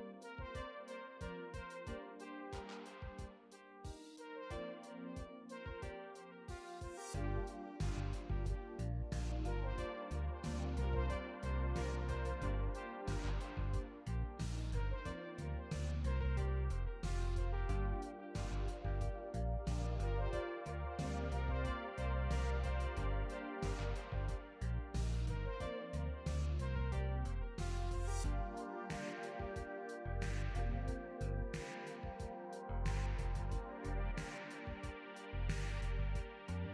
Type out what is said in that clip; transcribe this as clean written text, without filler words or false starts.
(no speech)